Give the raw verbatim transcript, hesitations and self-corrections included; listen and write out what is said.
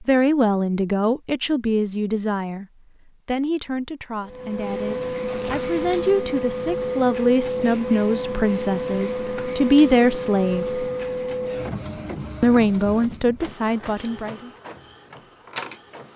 "Very well, Indigo, it shall be as you desire." Then he turned to Trot and added: "I present you to the six lovely Snubnosed Princesses, to be their slave." The Rainbow and stood beside Button-Bright.